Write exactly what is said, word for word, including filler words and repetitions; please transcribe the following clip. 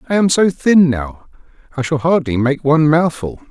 I am so thin now, I shall hardly make one mouthful.